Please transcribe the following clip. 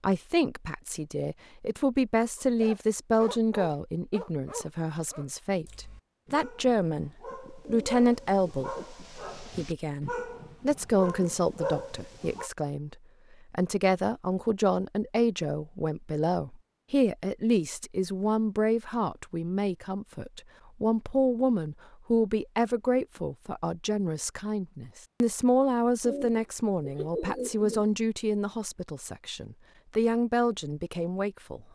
I think, Patsy dear, it will be best to leave this Belgian girl in ignorance of her husband's fate. That German, Lieutenant Elbel, he began. Let's go and consult the doctor, he exclaimed. And together Uncle John and Ajo went below. Here at least is one brave heart we may comfort, one poor woman who will be ever grateful for our generous kindness. In the small hours of the next morning, while Patsy was on duty in the hospital section, the young Belgian became wakeful.